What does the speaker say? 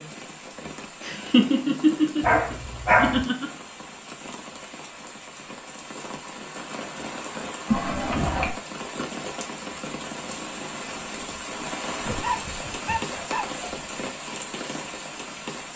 (no speech)